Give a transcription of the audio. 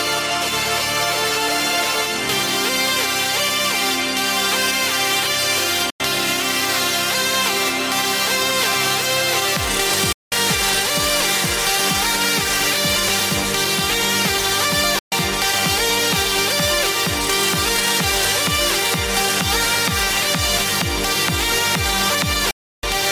(no speech)